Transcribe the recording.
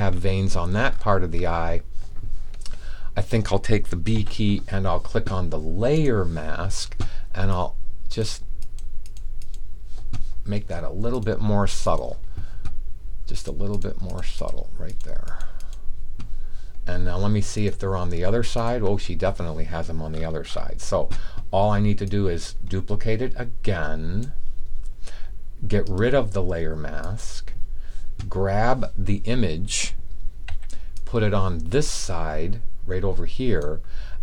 have veins on that part of the eye. I think I'll take the B key and I'll click on the layer mask, and I'll just make that a little bit more subtle. Just a little bit more subtle right there. And now let me see if they're on the other side. Oh, she definitely has them on the other side. So all I need to do is duplicate it again, get rid of the layer mask, grab the image, put it on this side right over here,